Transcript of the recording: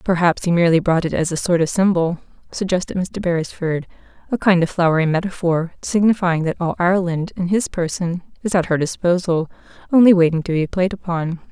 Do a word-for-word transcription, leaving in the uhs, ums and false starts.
"Perhaps he merely brought it as a sort of symbol," suggested Mister Beresford, "a kind of flowery metaphor, signifying that all Ireland, in his person, is at her disposal, only waiting to be played upon."